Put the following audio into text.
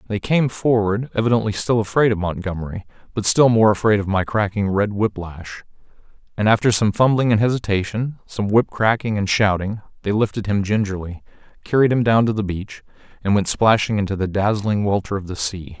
They came forward, evidently still afraid of Montgomery, but still more afraid of my cracking red whiplash. And after some fumbling and hesitation, some whip-cracking and shouting, they lifted him gingerly, carried him down to the beach, and went splashing into the dazzling welter of the sea.